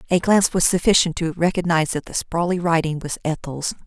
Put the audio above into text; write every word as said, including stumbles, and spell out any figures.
A glance was sufficient to recognize that the sprawly writing was Ethel's.